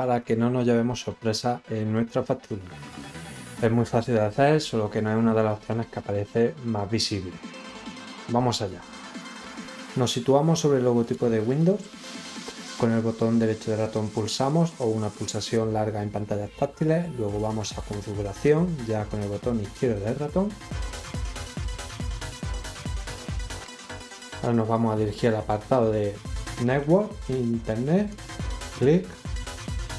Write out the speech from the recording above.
para que no nos llevemos sorpresa en nuestra factura. Es muy fácil de hacer, solo que no es una de las opciones que aparece más visible. Vamos allá. Nos situamos sobre el logotipo de Windows. Con el botón derecho del ratón pulsamos o una pulsación larga en pantallas táctiles. Luego vamos a configuración, ya con el botón izquierdo del ratón. Ahora nos vamos a dirigir al apartado de Network, Internet, clic,